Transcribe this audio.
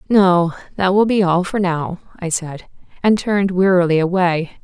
"No, that will be all for now," I said, and turned wearily away.